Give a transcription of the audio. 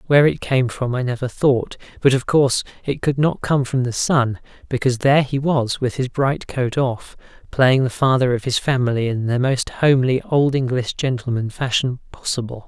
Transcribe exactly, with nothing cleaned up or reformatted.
Where it came from I never thought, but of course it could not come from the son, because there he was with his bright coat off, playing the father of his family in the most homely Old English gentleman fashion possible.